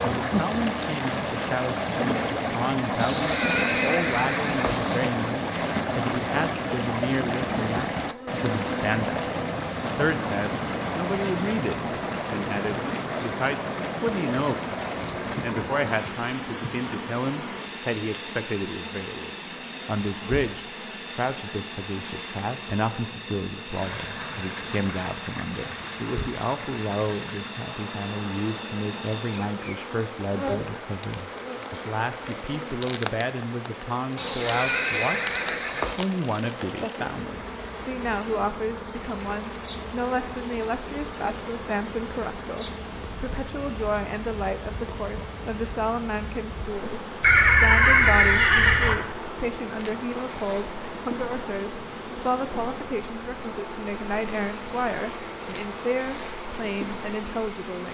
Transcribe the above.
Someone came to shout loudly, all wagging their trains, as we had to the nearly collapsed Ganda. A third said nobody would read it, then added, besides, what do you know? And before I had time to begin to tell him, said he expected it was varied. On this bridge crouched this sagacious cat, and often fulfilled its swallow as it skimmed out from under. It was the awful row this happy family used to make every night which first led to the discovery. At last we peeped below the bed, and with the tongs pull out what? Only one of Diddy's found. See now who offers to become one, no less than the illustrious Bachelor Samson Carrasco, perpetual joy and delight of the court of the Salamancan schools, sound in body, in sleep, patient under heat or cold, hunger or thirst, with all the qualifications requisite to make a knight errant squire, an in clear, plain, and intelligible